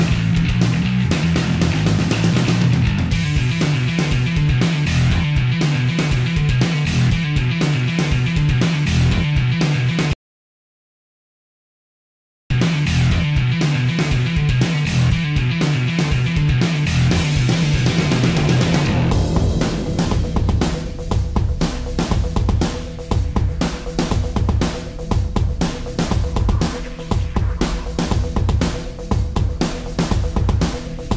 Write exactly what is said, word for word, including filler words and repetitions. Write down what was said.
(no speech)